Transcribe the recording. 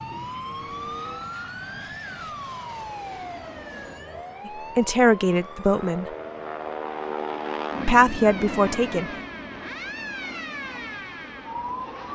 Interrogated the boatman. The path he had before taken